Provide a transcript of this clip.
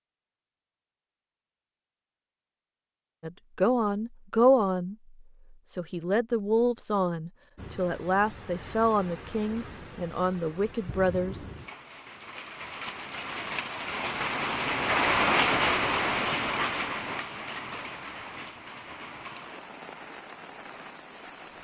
"Go on, go on." So he led the wolves on, till at last they fell on the king and on the wicked brothers.